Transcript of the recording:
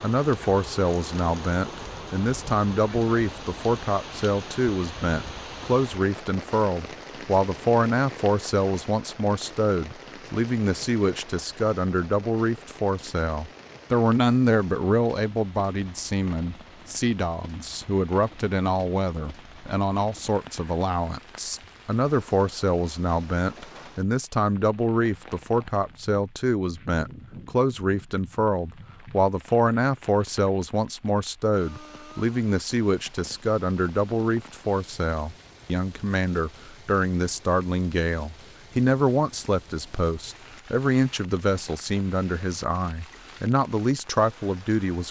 Another foresail was now bent, and this time double reefed. The foretopsail too was bent, close reefed and furled, while the fore and aft foresail was once more stowed, leaving the Sea Witch to scud under double reefed foresail. There were none there but real able-bodied seamen, sea dogs, who had roughed it in all weather, and on all sorts of allowance. Another foresail was now bent, and this time double reefed. The foretopsail too was bent, close reefed and furled, while the fore and aft foresail was once more stowed, leaving the Sea Witch to scud under double reefed foresail. Young commander, during this startling gale, he never once left his post. Every inch of the vessel seemed under his eye, and not the least trifle of duty was